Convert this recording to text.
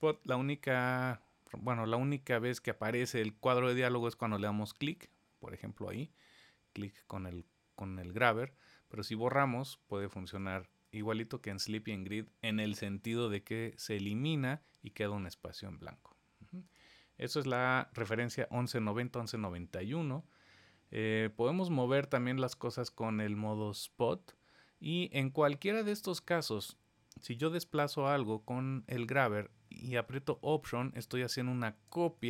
la única vez que aparece el cuadro de diálogo es cuando le damos clic, por ejemplo ahí, clic con el grabber, pero si borramos puede funcionar igualito que en Sleepy and Grid en el sentido de que se elimina y queda un espacio en blanco. Eso es la referencia 1190-1191. Podemos mover también las cosas con el modo Spot y en cualquiera de estos casos, si yo desplazo algo con el grabber y aprieto Option, estoy haciendo una copia